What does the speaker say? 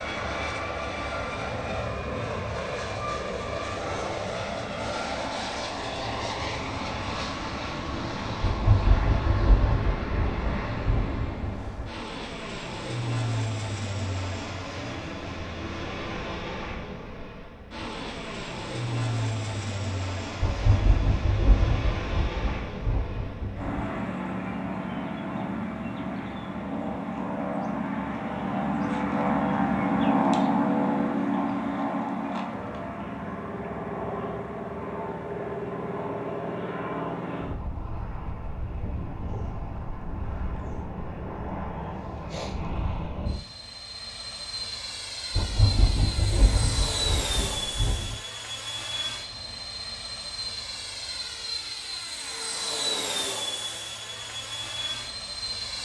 (no speech)